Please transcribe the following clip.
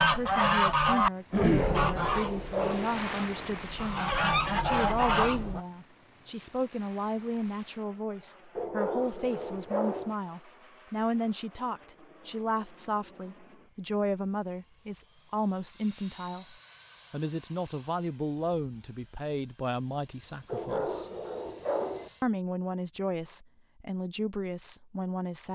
The person who had seen her a quarter of an hour previously would not have understood the change. She was all rosy now. She spoke in a lively and natural voice. Her whole face was one smile. Now and then she talked. She laughed softly. The joy of a mother is almost infantile. And is it not a valuable loan to be paid by a mighty sacrifice? Charming when one is joyous, and lugubrious when one is sad.